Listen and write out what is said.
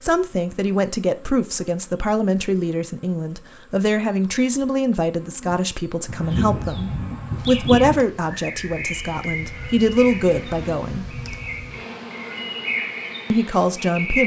Some think that he went to get proofs against the parliamentary leaders in England of their having treasonably invited the Scottish people to come and help them. With whatever object he went to Scotland, he did little good by going. He calls John Pym